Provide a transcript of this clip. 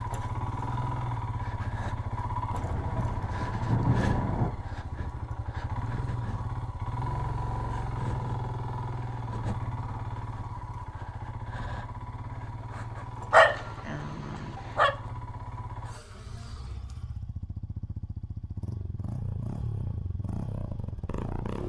(no speech)